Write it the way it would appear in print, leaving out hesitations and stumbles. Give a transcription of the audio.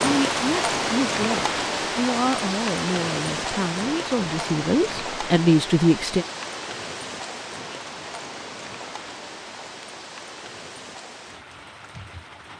We are all more or less tyrants or deceivers, at least to the extent...